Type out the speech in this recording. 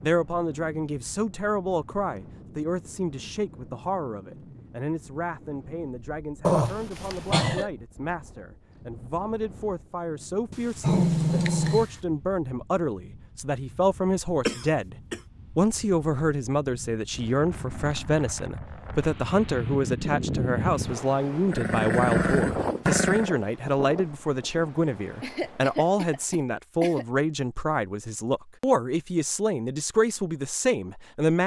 Thereupon the dragon gave so terrible a cry that the earth seemed to shake with the horror of it, and in its wrath and pain the dragon's head turned upon the Black Knight, its master, and vomited forth fire so fiercely that it scorched and burned him utterly, so that he fell from his horse dead. Once he overheard his mother say that she yearned for fresh venison, but that the hunter who was attached to her house was lying wounded by a wild boar. The stranger knight had alighted before the chair of Guinevere, and all had seen that full of rage and pride was his look. Or, if he is slain, the disgrace will be the same, and the